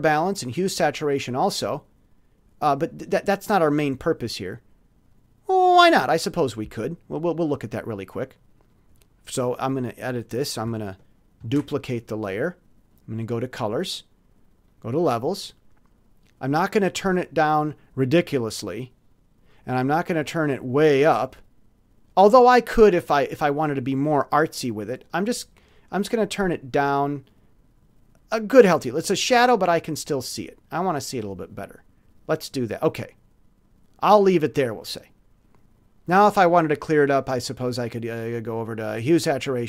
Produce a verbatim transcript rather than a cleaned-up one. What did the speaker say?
balance and hue saturation also. Uh, but th that's not our main purpose here. Well, why not? I suppose we could. We'll, we'll, we'll look at that really quick. So I'm going to edit this. I'm going to duplicate the layer. I'm going to go to colors, go to levels. I'm not going to turn it down ridiculously, and I'm not going to turn it way up. Although I could if I if I wanted to be more artsy with it. I'm just I'm just going to turn it down a good healthy. It's a shadow, but I can still see it. I want to see it a little bit better. Let's do that. Okay. I'll leave it there, we'll say. Now, if I wanted to clear it up, I suppose I could uh, go over to hue saturation.